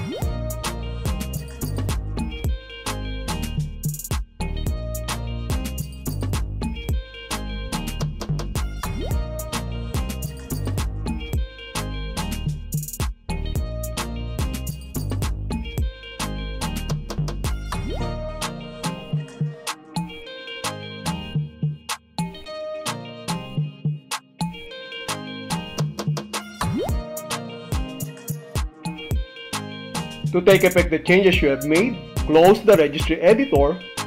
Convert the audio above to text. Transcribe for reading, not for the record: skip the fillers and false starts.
To take effect the changes you have made, close the registry editor